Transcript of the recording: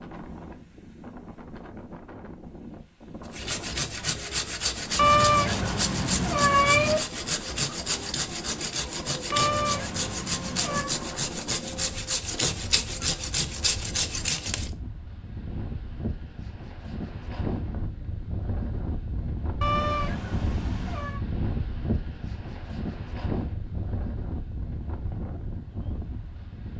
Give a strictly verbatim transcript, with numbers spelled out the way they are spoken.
(no speech)